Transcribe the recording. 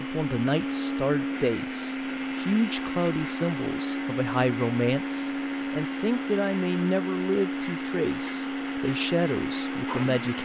on the night's starred face huge cloudy symbols of a high romance, and think that I may never live to trace their shadows with the magic